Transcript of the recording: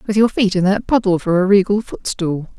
with your feet in that puddle for a regal footstool.